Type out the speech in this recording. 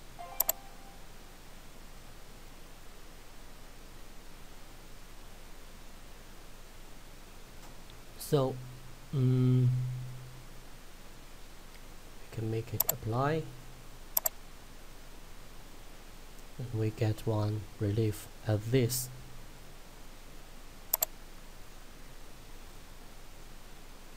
So we can make it apply, and we get one relief as this.